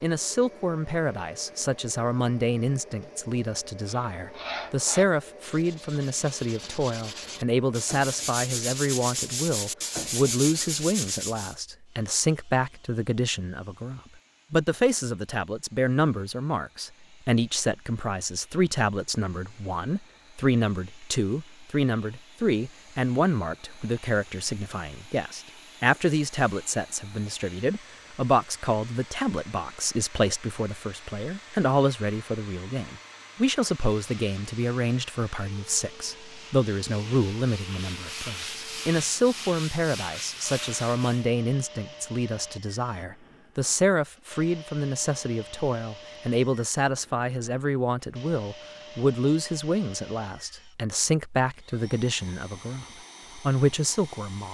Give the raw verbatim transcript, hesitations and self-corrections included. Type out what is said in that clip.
In a silkworm paradise, such as our mundane instincts lead us to desire, the seraph, freed from the necessity of toil, and able to satisfy his every want at will, would lose his wings at last, and sink back to the condition of a grub. But the faces of the tablets bear numbers or marks, and each set comprises three tablets numbered one, three numbered two, three numbered three, and one marked with a character signifying guest. After these tablet sets have been distributed, a box called the tablet box is placed before the first player, and all is ready for the real game. We shall suppose the game to be arranged for a party of six, though there is no rule limiting the number of players. In a silkworm paradise, such as our mundane instincts lead us to desire, the seraph, freed from the necessity of toil, and able to satisfy his every want at will, would lose his wings at last, and sink back to the condition of a grub, on which a silkworm moth